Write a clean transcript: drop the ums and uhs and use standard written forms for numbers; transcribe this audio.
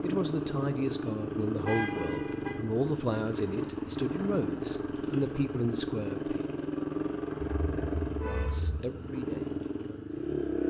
It was the tidiest garden in the whole world, and all the flowers in it stood in rows, and the people in the square paid grass every day.